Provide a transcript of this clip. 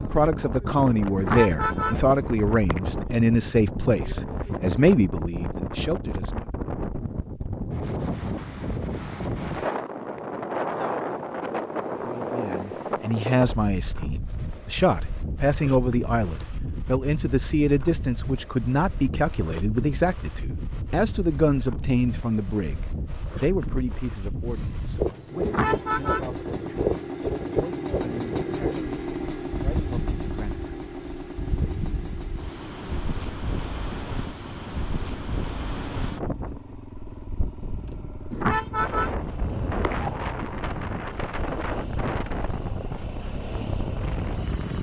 The products of the colony were there, methodically arranged and in a safe place, as may be believed, sheltered as much. And he has my esteem. The shot, passing over the islet, fell into the sea at a distance which could not be calculated with exactitude. As to the guns obtained from the brig, they were pretty pieces of ordnance.